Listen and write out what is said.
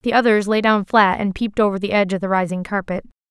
The others lay down flat and peeped over the edge of the rising carpet.